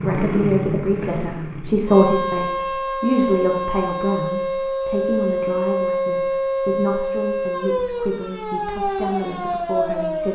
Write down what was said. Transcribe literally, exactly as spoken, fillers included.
Rapidly over the brief letter, she saw his face, usually of pale brown, taking on a dry whiteness, with nostrils and lips quivering. He tossed down the letter before her and said